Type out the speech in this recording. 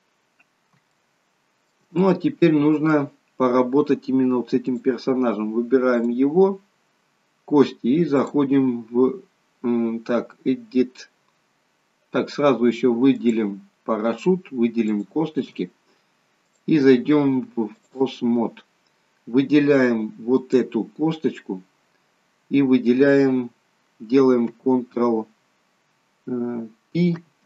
Ну а теперь нужно поработать именно вот с этим персонажем. Выбираем его, кости, и заходим в Edit. Так, сразу еще выделим парашют, выделим косточки и зайдем в Osmod. Выделяем вот эту косточку и выделяем, делаем Ctrl-P